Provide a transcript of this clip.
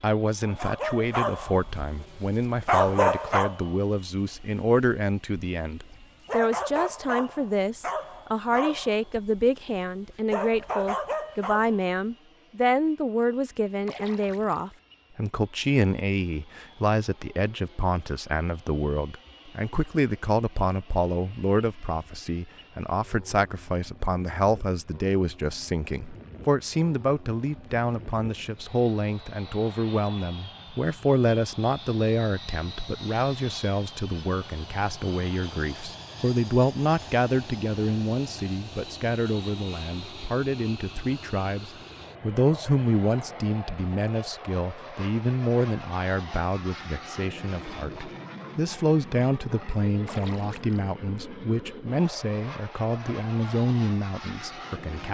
I was infatuated aforetime, when in my folly I declared the will of Zeus in order and to the end. There was just time for this, a hearty shake of the big hand, and a grateful "Good-bye, ma'am." Then the word was given, and they were off. And Colchian Aea lies at the edge of Pontus and of the world. And quickly they called upon Apollo, lord of prophecy, and offered sacrifice upon the health as the day was just sinking. For it seemed about to leap down upon the ship's whole length and to overwhelm them. Wherefore let us not delay our attempt, but rouse yourselves to the work and cast away your griefs. For they dwelt not gathered together in one city, but scattered over the land, parted into 3 tribes. For those whom we once deemed to be men of skill, they even more than I are bowed with vexation of heart. This flows down to the plain from lofty mountains, which, men say, are called the Amazonian mountains, and